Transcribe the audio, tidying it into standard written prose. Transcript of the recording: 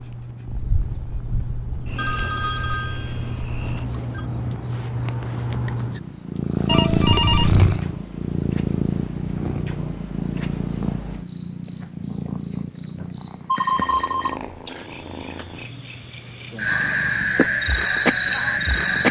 (no speech)